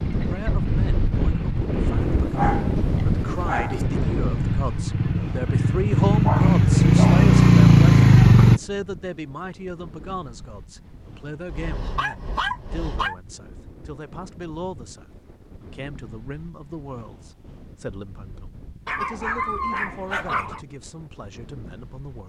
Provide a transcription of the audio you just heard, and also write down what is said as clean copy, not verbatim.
The prayer of men going up to find and cried in the ear of the gods, there be 3 home gods who slay us in their pleasure, and say that they be mightier than Pegana's gods, and play their game with men. Still they went south, till they passed below the south, and came to the rim of the worlds, said Limpangnum. It is a little even for a god to give some pleasure to men upon the world.